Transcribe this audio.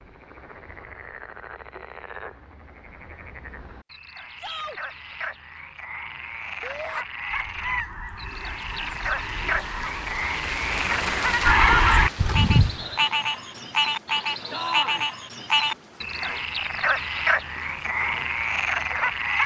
(no speech)